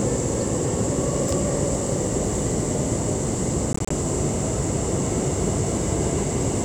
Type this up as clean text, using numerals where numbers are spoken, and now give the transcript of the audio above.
(no speech)